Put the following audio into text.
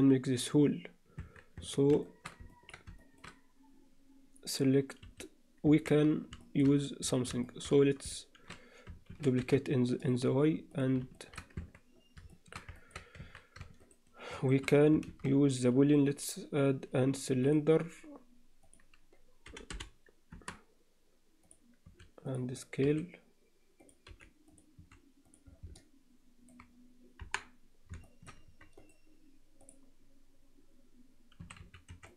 make this whole. So select, we can use something. So let's duplicate in the Y, and we can use the boolean. Let's add an cylinder and scale.